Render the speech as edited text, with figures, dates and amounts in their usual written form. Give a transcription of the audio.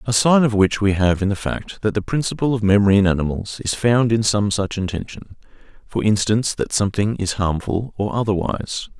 a sign of which we have in the fact that the principle of memory in animals is found in some such intention, for instance that something is harmful or otherwise,